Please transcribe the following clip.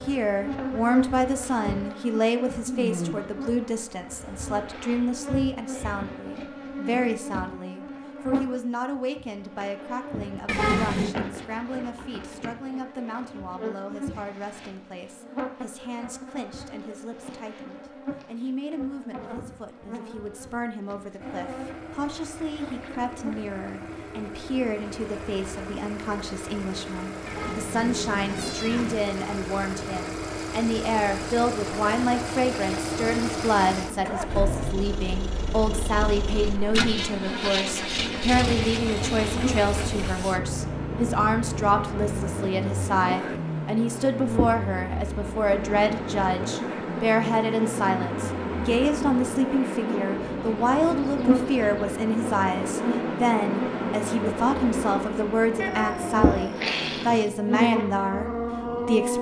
Here, warmed by the sun, he lay with his face toward the blue distance and slept dreamlessly and soundly, very soundly, for he was not awakened by a crackling of the brush and scrambling of feet struggling up the mountain wall below his hard resting place. His hands clenched and his lips tightened, and he made a movement with his foot as if he would spurn him over the cliff. Cautiously, he crept nearer and peered into the face of the unconscious Englishman. The sunshine streamed in and warmed him, and the air, filled with wine-like fragrance, stirred his blood and set his pulses leaping. Old Sally paid no heed to her course, apparently leaving the choice of trails to her horse. His arms dropped listlessly at his side, and he stood before her as before a dread judge, bareheaded and silent, gazed on the sleeping figure. The wild look of fear was in his eyes. Then, as he bethought himself of the words of Aunt Sally, "Thy is a man thar," the expression